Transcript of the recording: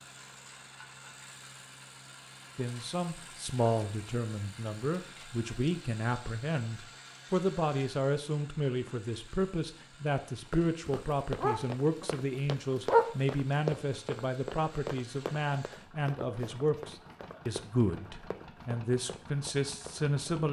in some small determined number which we can apprehend, for the bodies are assumed merely for this purpose, that the spiritual properties and works of the angels may be manifested by the properties of man and of his works, is good, and this consists in a similar